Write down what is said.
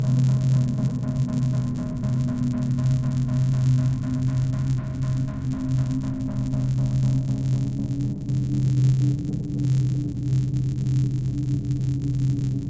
(no speech)